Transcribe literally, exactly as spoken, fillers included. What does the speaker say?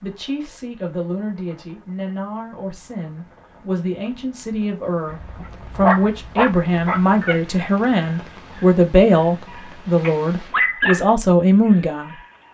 The chief seat of the lunar deity Nannar or Sin was the ancient city of Ur, from which Abraham migrated to Haran, where the Baal, the Lord, was also a moon god.